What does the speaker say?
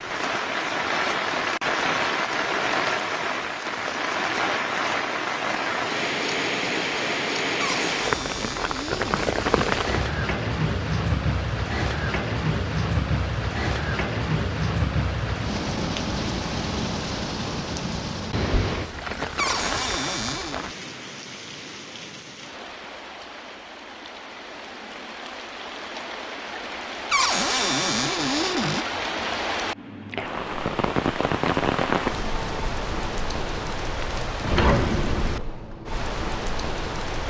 (no speech)